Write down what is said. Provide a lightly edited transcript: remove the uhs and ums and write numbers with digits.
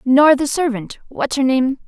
Nor the servant, what's her name?